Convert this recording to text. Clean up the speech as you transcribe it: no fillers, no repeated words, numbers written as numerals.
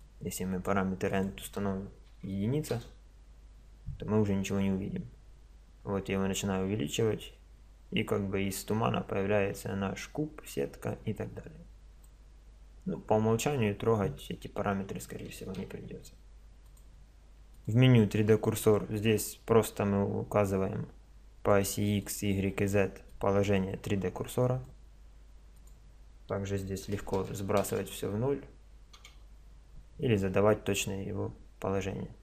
Если мы параметр end установим единица, то мы уже ничего не увидим. Вот я его начинаю увеличивать, и как бы из тумана появляется наш куб, сетка и так далее. Ну, по умолчанию трогать эти параметры, скорее всего, не придется. В меню 3D курсор здесь просто мы указываем по оси X, Y и Z положение 3D курсора. Также здесь легко сбрасывать все в ноль или задавать точное его положение.